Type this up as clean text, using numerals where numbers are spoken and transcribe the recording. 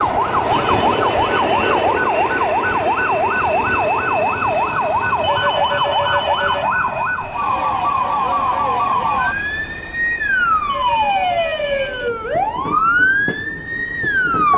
(no speech)